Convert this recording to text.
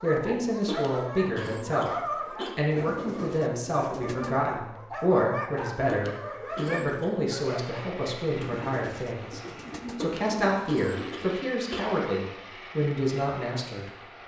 There are things in this world bigger than self, and in working for them self will be forgotten, or, what is better, remembered only so as to help us win toward higher things. So cast out fear, for fear is cowardly when it is not mastered.